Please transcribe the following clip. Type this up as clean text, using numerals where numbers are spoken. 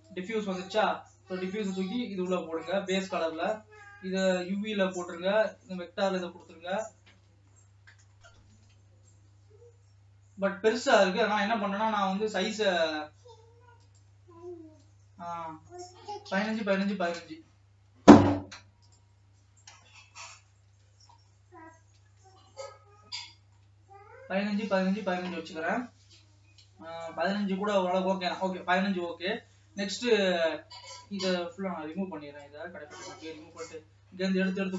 Diffuse வந்துச்சா. So diffuse தூக்கி இது உள்ள போடுங்க பேஸ் கலர்ல. இதை யூவில போட்டுருங்க. இந்த வெக்டார்ல இதை கொடுத்துருங்க. பட் பெருசா இருக்கு. நான் என்ன பண்ணேன்னா நான் வந்து சைஸ 15 வச்சுக்கிறேன். 15 கூட ஓரளவு ஓகே. Okay 15 okay. நெக்ஸ்ட் இதை ஃபுல்லா நான் ரிமூவ் பண்ணிடுறேன். இதை கடைசி ரிமூவ் பண்ணிட்டு இங்க இருந்து எடுத்து